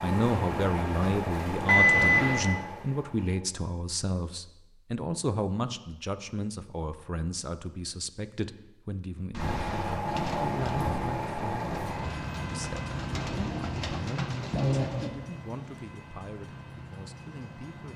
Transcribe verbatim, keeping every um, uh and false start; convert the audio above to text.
I know how very liable we are to delusion in what relates to ourselves, and also how much the judgments of our friends are to be suspected when given in their favor. I didn't want to be a pirate because killing people